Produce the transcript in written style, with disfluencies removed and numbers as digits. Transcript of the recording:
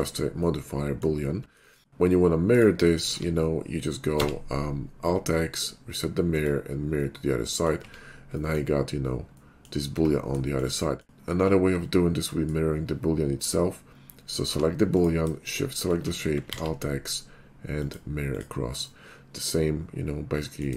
to modifier boolean. When you want to mirror this, you know, you just go Alt-X, reset the mirror, and mirror to the other side. And now you got, you know, this boolean on the other side. Another way of doing this will be mirroring the boolean itself. So select the boolean, shift select the shape, Alt-X, and mirror across. The same, you know, basically